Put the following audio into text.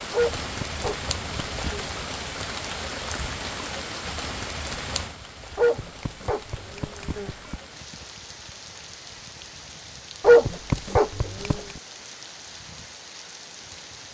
(no speech)